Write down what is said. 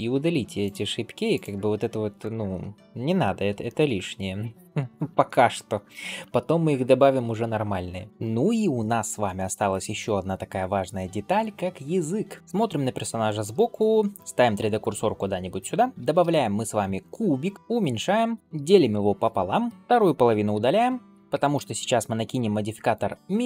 и удалите эти шипки, как бы вот это вот, ну, не надо, это лишнее. Пока что. Потом мы их добавим уже нормальные. Ну и у нас с вами осталась еще одна такая важная деталь, как язык. Смотрим на персонажа сбоку, ставим 3D-курсор куда-нибудь сюда, добавляем мы с вами кубик, уменьшаем, делим его пополам, вторую половину удаляем, потому что сейчас мы накинем модификатор